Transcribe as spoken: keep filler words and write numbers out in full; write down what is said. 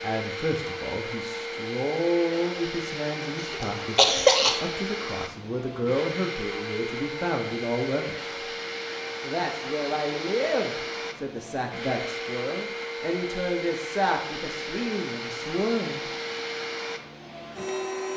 And first of all, he strolled with his hands in his pockets up to the crossing where the girl and her broom were to be found in all weathers. "That's where I live," said the sack-backed squirrel, and he turned his sack with a swing and a swirl.